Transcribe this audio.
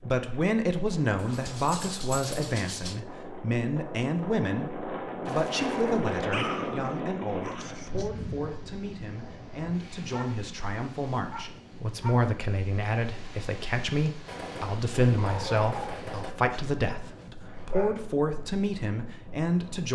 But when it was known that Bacchus was advancing, men and women, but chiefly the latter, young and old, poured forth to meet him and to join his triumphal march. What's more, the Canadian added, if they catch me, I'll defend myself. I'll fight to the death. Poured forth to meet him and to join